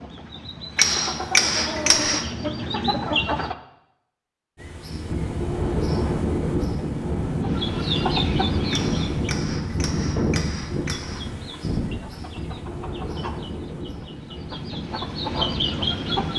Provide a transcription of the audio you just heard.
(no speech)